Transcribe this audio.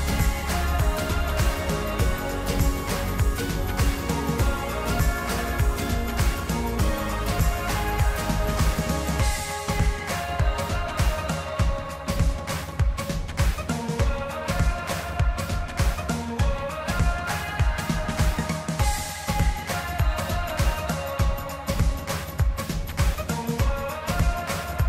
(no speech)